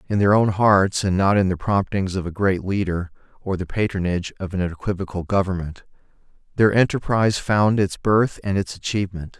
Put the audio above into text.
in their own hearts and not in the promptings of a great leader or the patronage of an equivocal government. Their enterprise found its birth and its achievement